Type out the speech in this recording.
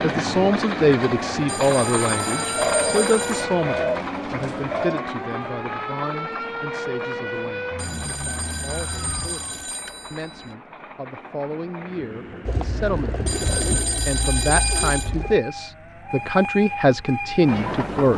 Does the Psalms of David exceed all other language? So does the Psalm of God that has been fitted to them by the divine and sages of the land. All the commencement of the following year, the settlement, and from that time to this, the country has continued to flourish.